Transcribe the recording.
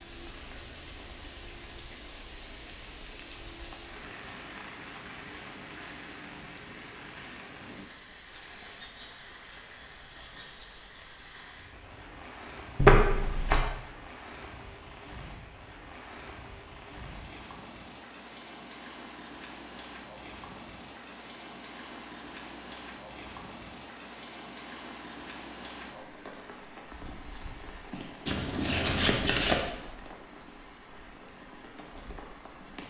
(no speech)